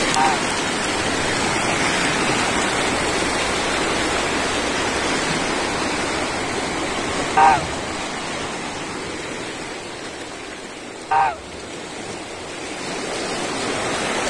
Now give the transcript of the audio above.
(no speech)